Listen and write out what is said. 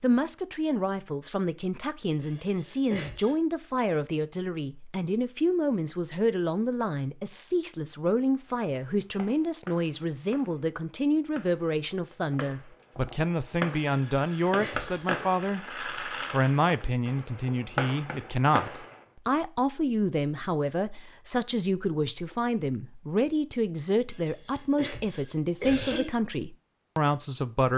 The musketry and rifles from the Kentuckians and Tennesseans joined the fire of the artillery, and in a few moments was heard along the line a ceaseless rolling fire whose tremendous noise resembled the continued reverberation of thunder. "But can the thing be undone, Yorick?" said my father. "For in my opinion," continued he, "it cannot." "I offer you them, however, such as you could wish to find them, ready to exert their utmost efforts in defense of the country." 4 ounces of butter,